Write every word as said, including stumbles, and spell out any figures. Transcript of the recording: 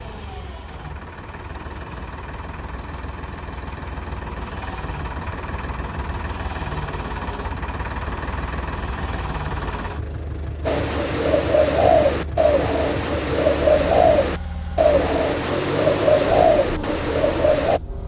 (no speech)